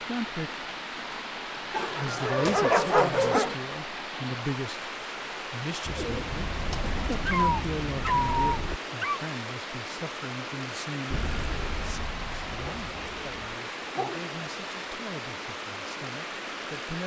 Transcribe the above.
Trumpet is the laziest part of the school and the biggest mischief maker. But Pinocchio loved him dearly. My friend must be suffering from the same sickness as I, thought Nurse, and gave him such a terrible kick in the stomach that Pinocchio